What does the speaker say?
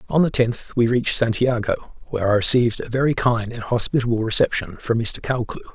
On the 10th, we reached Santiago, where I received a very kind and hospitable reception from Mr. Calclu.